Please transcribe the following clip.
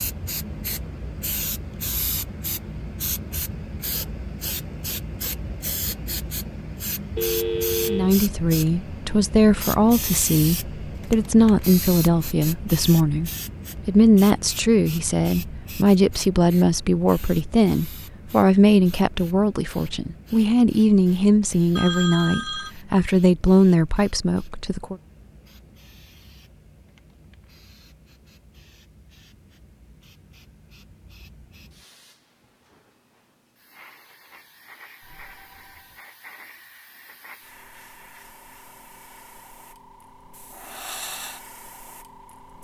'93, 'twas there for all to see, but it's not in Philadelphia this morning. Admitting that's true, he said, my gypsy blood must be wore pretty thin, for I've made and kept a worldly fortune. We had evening hymn singing every night, after they'd blown their pipe smoke to the court.